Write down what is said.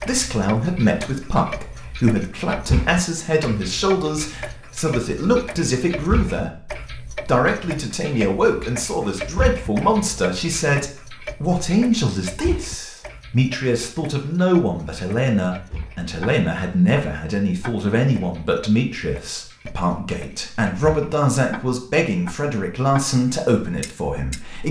This clown had met with Puck, who had clapped an ass's head on his shoulders so that it looked as if it grew there. Directly Titania awoke and saw this dreadful monster, she said, "What angel is this?" Demetrius thought of no one but Helena, and Helena had never had any thought of anyone but Demetrius. Park gate, and Robert Darzac was begging Frederick Larsen to open it for him.